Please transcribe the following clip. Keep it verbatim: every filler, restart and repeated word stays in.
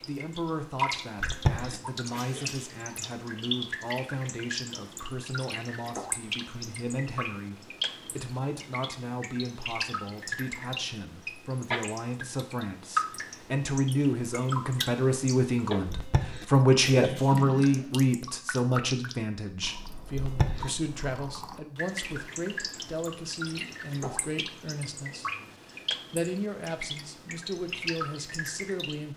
The Emperor thought that, as the demise of his aunt had removed all foundation of personal animosity between him and Henry, it might not now be impossible to detach him from the alliance of France, and to renew his own confederacy with England, from which he had formerly reaped so much advantage. Field pursued travels, at once with great delicacy and with great earnestness, that in your absence Mister Whitfield has considerably